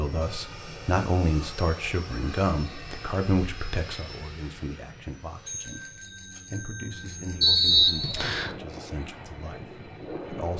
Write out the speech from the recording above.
Thus, not only in starch, sugar, and gum, carbon which protects our organs from the action of oxygen and produces in the organism which is essential to life, but also